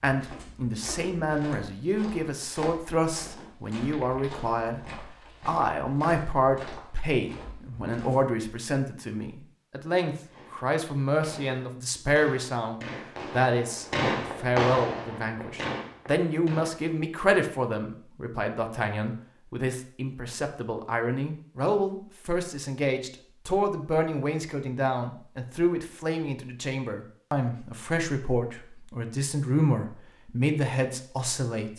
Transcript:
And in the same manner as you give a sword thrust when you are required, I, on my part, pay when an order is presented to me. At length, cries for mercy and of despair resound. That is, farewell, the vanquished. Then you must give me credit for them, replied D'Artagnan, with his imperceptible irony. Raoul, first disengaged, tore the burning wainscoting down and threw it flaming into the chamber. A fresh report, or a distant rumor, made the heads oscillate